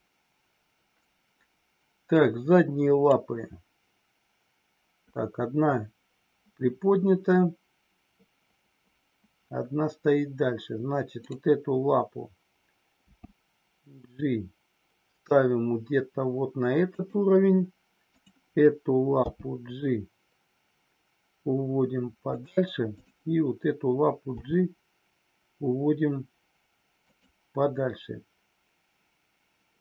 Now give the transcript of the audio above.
Так, задние лапы. Так, одна приподнята, одна стоит дальше. Значит, вот эту лапу G ставим где-то вот на этот уровень. Эту лапу G уводим подальше. И вот эту лапу G уводим подальше.